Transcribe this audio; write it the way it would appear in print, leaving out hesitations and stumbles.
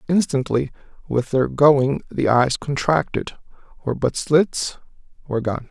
Instantly, with their going, the eyes contracted, were but slits, were gone.